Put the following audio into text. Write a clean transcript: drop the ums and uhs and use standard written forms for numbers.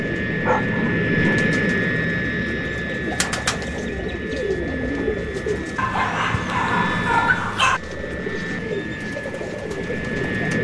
(no speech)